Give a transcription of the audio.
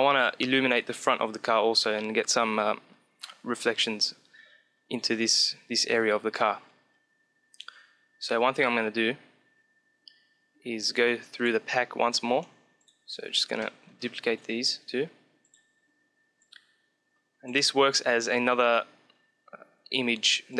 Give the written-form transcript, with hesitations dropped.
I want to illuminate the front of the car also and get some reflections into this area of the car. So one thing I'm going to do is go through the pack once more. So just going to duplicate these two. And this works as another image